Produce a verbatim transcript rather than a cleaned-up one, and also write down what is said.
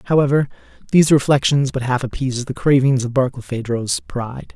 However, these reflections but half appease the cravings of Barkilphedro's pride.